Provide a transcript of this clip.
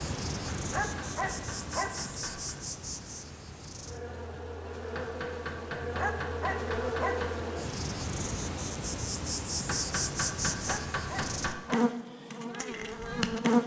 (no speech)